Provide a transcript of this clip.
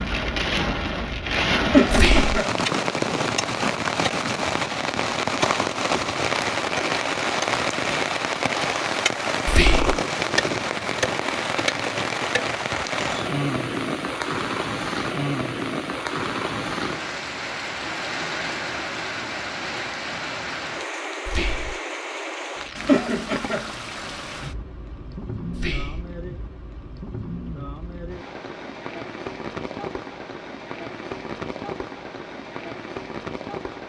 (no speech)